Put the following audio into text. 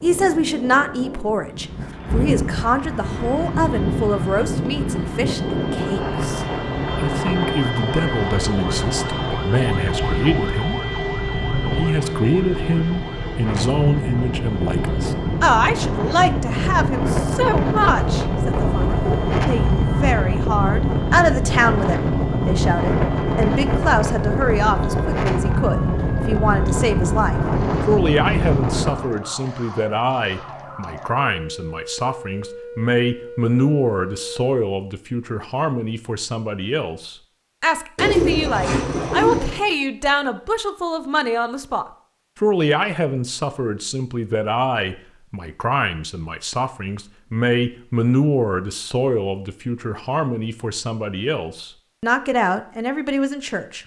He says we should not eat porridge, for he has conjured the whole oven full of roast meats and fish and cakes. I think if the devil doesn't exist, but man has created him, he has created him in his own image and likeness. Oh, I should like to have him so much, said the farmer, playing very hard. Out of the town with him, they shouted, and Big Klaus had to hurry off as quickly as he could, if he wanted to save his life. Surely I haven't suffered simply that I, my crimes and my sufferings, may manure the soil of the future harmony for somebody else. Ask anything you like. I will pay you down a bushelful of money on the spot. Surely I haven't suffered simply that I, my crimes and my sufferings, may manure the soil of the future harmony for somebody else. Knock it out, and everybody was in church,